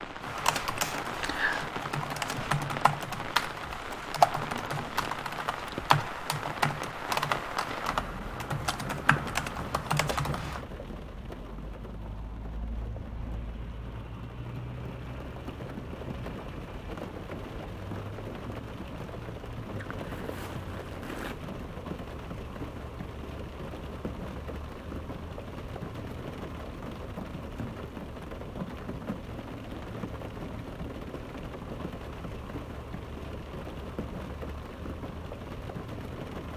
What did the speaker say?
(no speech)